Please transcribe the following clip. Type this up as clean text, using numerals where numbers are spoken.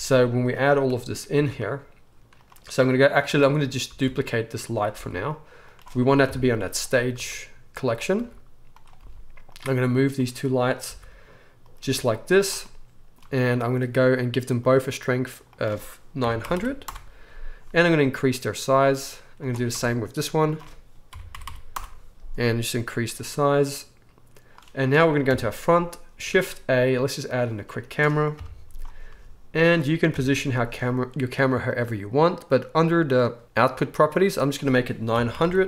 So when we add all of this in here, so I'm going to go, actually I'm going to just duplicate this light for now. We want that to be on that stage collection. I'm going to move these two lights just like this, and I'm going to go and give them both a strength of 900, and I'm going to increase their size. I'm going to do the same with this one, and just increase the size. And now we're going to go into our front, Shift A, let's just add in a quick camera. And you can position your camera however you want, but under the output properties, I'm just going to make it 900.